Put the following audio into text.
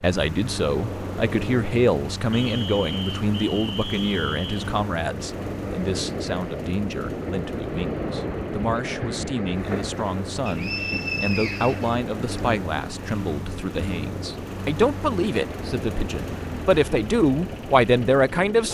As I did so, I could hear hails coming and going between the old buccaneer and his comrades, and this sound of danger lent me wings. The marsh was steaming in the strong sun, and the outline of the spyglass trembled through the haze. "I don't believe it," said the pigeon. "But if they do, why then they're a kind of